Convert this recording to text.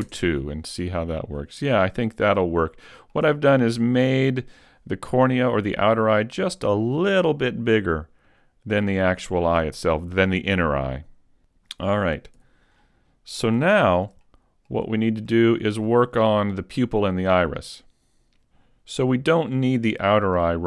2 and see how that works. Yeah, I think that'll work. What I've done is made the cornea or the outer eye just a little bit bigger than the actual eye itself, than the inner eye. All right. So now what we need to do is work on the pupil and the iris. So we don't need the outer eye